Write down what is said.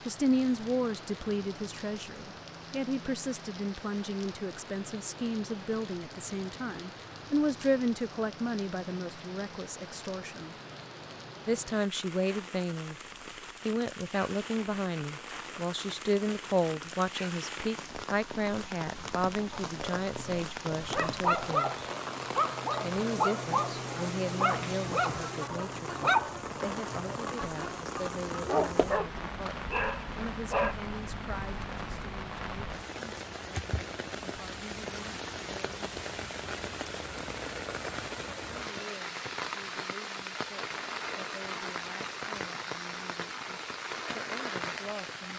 Justinian's wars depleted his treasury, yet he persisted in plunging into expensive schemes of building at the same time, and was driven to collect money by the most reckless extortion. This time she waited vainly. He went without looking behind me, while she stood in the cold, watching his peaked, high-crowned hat bobbing through the giant sage-bush until it finished. And any difference, when he had not yielded to her good-naturedly, they had smoothed it out as though they were in a love compartment. One of his companions cried to Justinian to move his pencil forward, and hardly released before he was out of sight. I turned to realize that he would be losing his horse, that there would be a last turn for the immediate future. But wonder was lost in